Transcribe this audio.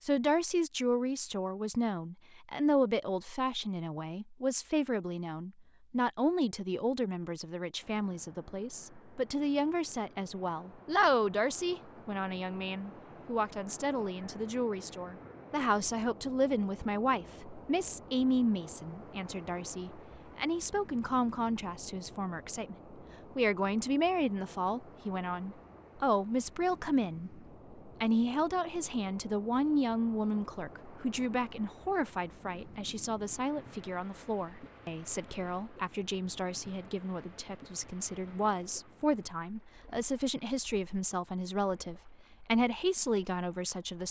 So Darcy's jewelry store was known, and though a bit old-fashioned in a way, was favorably known, not only to the older members of the rich families of the place, but to the younger set as well. "'Lo, Darcy," went on a young man, who walked unsteadily into the jewelry store. "The house I hope to live in with my wife, Miss Amy Mason," answered Darcy, and he spoke in calm contrast to his former excitement. "We are going to be married in the fall," he went on. "Oh, Miss Brill, come in." And he held out his hand to the one young woman clerk, who drew back in horrified fright as she saw the silent figure on the floor. "Hey," said Carol, after James Darcy had given what the detectives considered was, for the time, a sufficient history of himself and his relative, and had hastily gone over such of the